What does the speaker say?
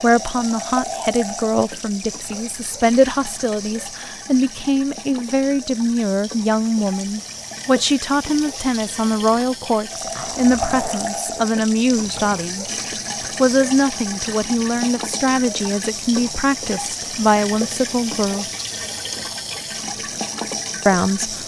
whereupon the hot-headed girl from Dixie suspended hostilities and became a very demure young woman. What she taught him of tennis on the royal courts in the presence of an amused audience was as nothing to what he learned of strategy as it can be practiced by a whimsical girl. Grounds